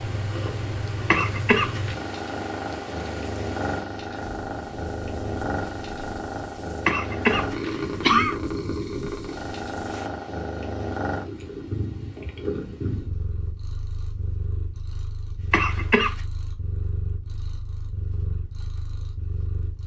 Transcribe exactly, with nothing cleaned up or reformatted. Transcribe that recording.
(no speech)